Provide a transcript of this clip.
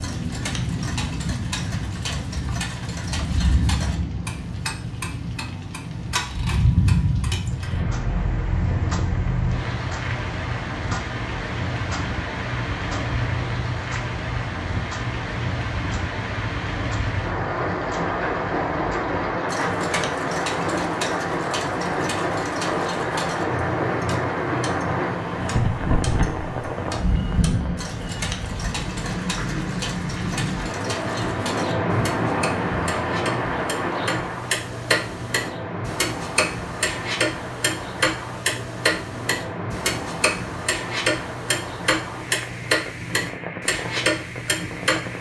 (no speech)